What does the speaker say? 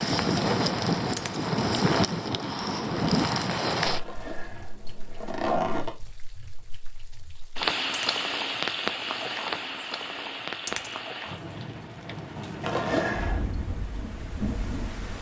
(no speech)